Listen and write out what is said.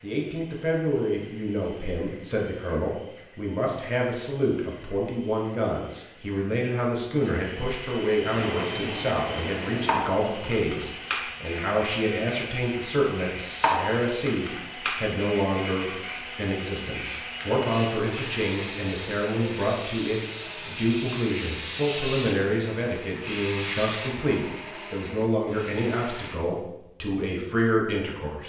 "The 18th of February, you know, Pim," said the colonel. "We must have a salute of 21 guns." He related how the schooner had pushed her way onwards to the south and had reached the Gulf of Cabes, and how she had ascertained for certain that Sahara Sea had no longer in existence. More bombs were interchanged, and the ceremony brought to its due conclusion. Full preliminaries of etiquette being thus complete, there was no longer any obstacle to a freer intercourse.